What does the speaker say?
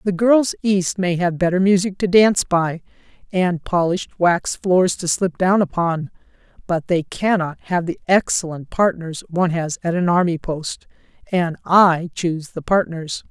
The girls east may have better music to dance by and polished wax floors to slip down upon, but they cannot have the excellent partners one has at an army post, and I choose the partners.